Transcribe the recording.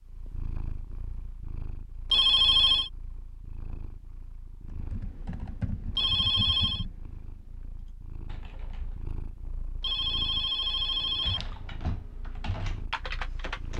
(no speech)